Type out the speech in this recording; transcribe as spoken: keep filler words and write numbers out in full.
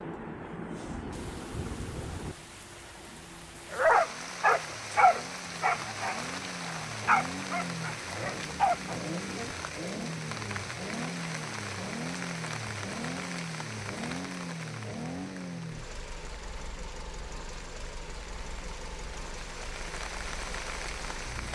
(no speech)